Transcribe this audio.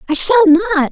I shall not.